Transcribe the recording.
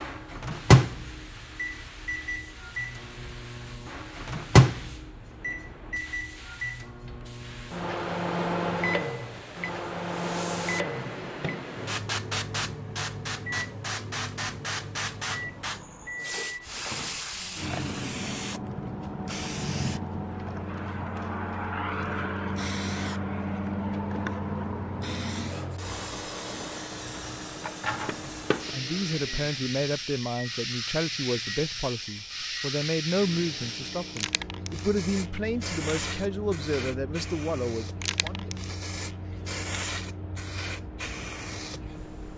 These had apparently made up their minds that neutrality was the best policy, for they made no movement to stop them. It would have been plain to the most casual observer that Mr. Waller was on him.